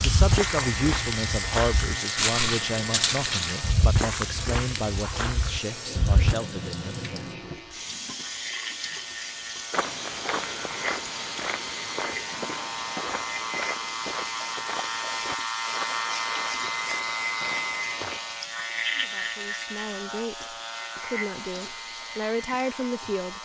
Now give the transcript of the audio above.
The subject of the usefulness of harbors is one which I must not omit, but must explain by what means ships are sheltered in them. Small and great. Could not do it, and I retired from the field.